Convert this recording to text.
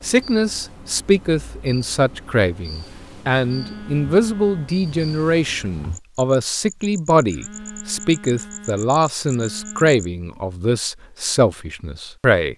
Sickness speaketh in such craving, and invisible degeneration of a sickly body speaketh the larcenous craving of this selfishness. Pray.